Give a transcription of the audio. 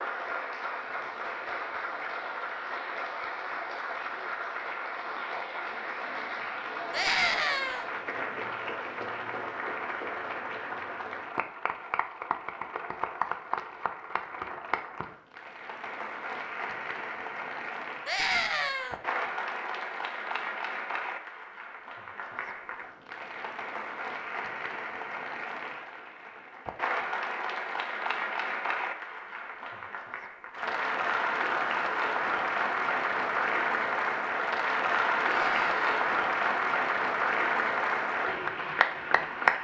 (no speech)